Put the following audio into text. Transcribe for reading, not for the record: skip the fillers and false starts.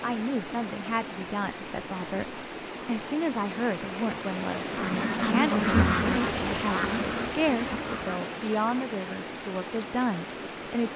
"I knew something had to be done," said Robert. "As soon as I heard there weren't going to let us burn any candles to night I got scared." So beyond the river the work was done, and it